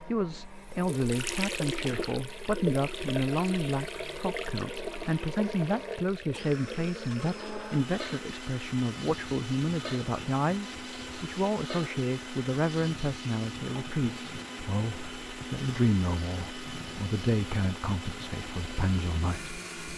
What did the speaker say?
He was elderly, fat and cheerful, buttoned up in a long black frock coat, and presenting that closely shaven face and that inveterate expression of watchful humility about the eyes, which we all associate with the reverend personality of a priest. Oh, let me dream no more, or the day cannot compensate for its pangs of night.